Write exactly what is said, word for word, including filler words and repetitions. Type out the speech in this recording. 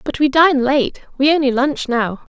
But we dine late. We only lunch now.